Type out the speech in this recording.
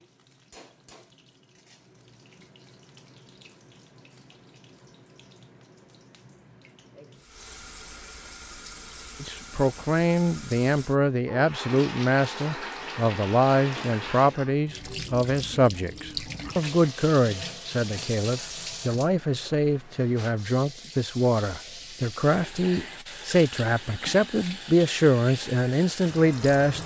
Proclaimed the emperor the absolute master of the lives and properties of his subjects. "Of good courage," said the Caliph, "your life is safe till you have drunk this water." The crafty satrap accepted the assurance, and instantly dashed